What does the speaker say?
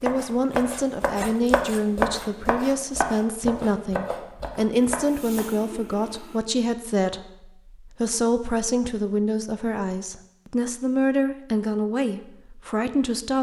There was one instant of agony during which the previous suspense seemed nothing. An instant when the girl forgot what she had said, her soul pressing to the windows of her eyes. Witnessed the murder and gone away, frightened to stop